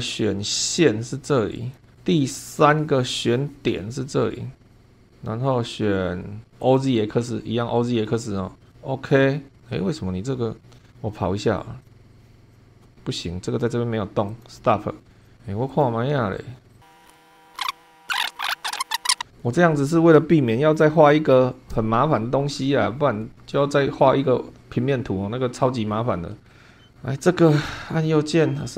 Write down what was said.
选线是这里，第3个选点是这里，然后选 OZX 一样 OZX 哦 ，OK， 为什么你这个我跑一下啊？不行，这个在这边没有动 ，Stop， 我看嘛呀嘞，我这样子是为了避免要再画一个很麻烦的东西啊，不然就要再画一个平面图哦，那个超级麻烦的。哎，这个按右键。